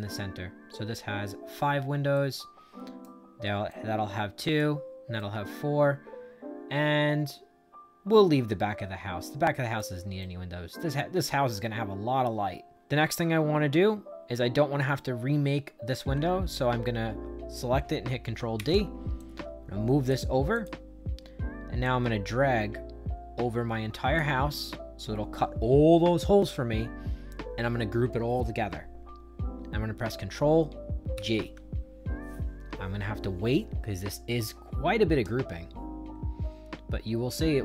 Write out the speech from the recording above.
in the center. So this has 5 windows. That'll have 2, and that'll have 4. And we'll leave the back of the house. The back of the house doesn't need any windows. This house is going to have a lot of light. The next thing I want to do is I don't want to have to remake this window. So I'm going to select it and hit Control D. I'm going to move this over. And now I'm going to drag over my entire house. So it'll cut all those holes for me. And I'm going to group it all together. I'm going to press Control G. I'm going to have to wait because this is quite a bit of grouping. But you will see it